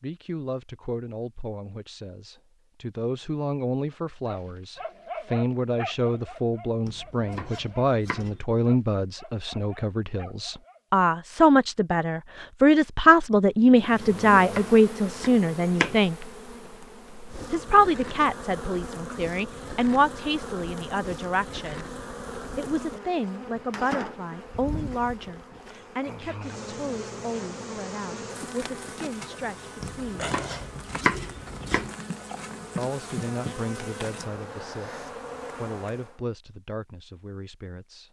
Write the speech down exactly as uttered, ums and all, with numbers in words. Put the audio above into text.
Rikyū loved to quote an old poem which says, "To those who long only for flowers, fain would I show the full-blown spring which abides in the toiling buds of snow-covered hills." Ah, so much the better, for it is possible that you may have to die a great deal sooner than you think. "'Tis probably the cat," said Policeman Cleary, and walked hastily in the other direction. It was a thing like a butterfly, only larger, and it kept its toes always spread out, with the skin stretched between them. Solace do they not bring to the bedside of the sick, what a light of bliss to the darkness of weary spirits.